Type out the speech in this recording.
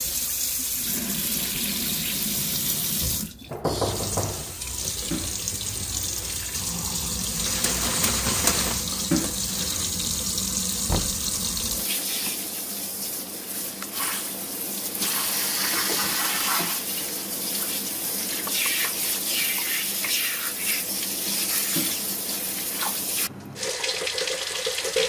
(no speech)